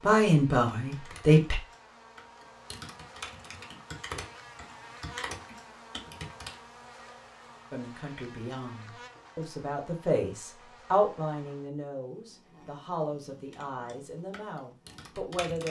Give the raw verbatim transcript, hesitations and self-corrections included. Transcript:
By and by, they from the country beyond. It's about the face, outlining the nose, the hollows of the eyes, and the mouth. But whether